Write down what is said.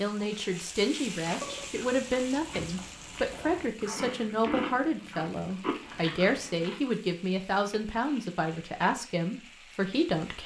ill-natured, stingy wretch, it would have been nothing. But Frederick is such a noble-hearted fellow. I dare say he would give me £1,000 if I were to ask him, for he don't